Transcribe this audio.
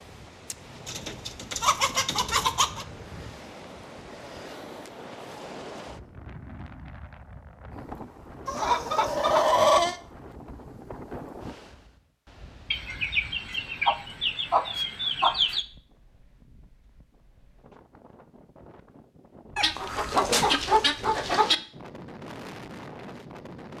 (no speech)